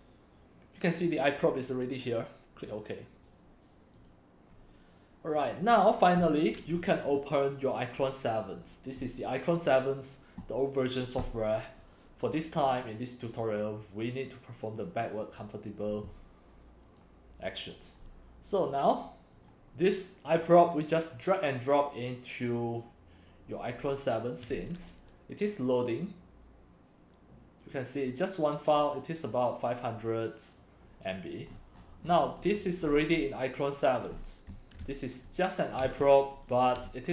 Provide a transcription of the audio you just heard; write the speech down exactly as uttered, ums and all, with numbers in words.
You can see the iProbe is already here. Click OK. Alright, now finally you can open your iClone seven. This is the iClone seven, the old version software. For this time, in this tutorial, we need to perform the backward compatible actions. So now, this iProbe we just drag and drop into your iClone seven scenes. It is loading. You can see it's just one file. It is about five hundred M B. Now this is already in iClone seven. This is just an iProbe, but it is